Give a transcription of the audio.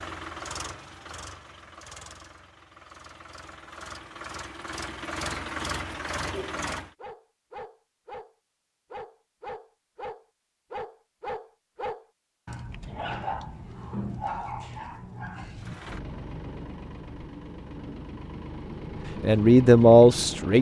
And read them all straight